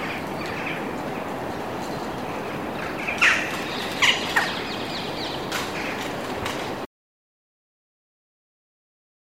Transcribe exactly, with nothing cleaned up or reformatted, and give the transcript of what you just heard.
(no speech)